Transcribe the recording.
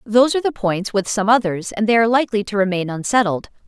Those are the points with some others, and they are likely to remain unsettled.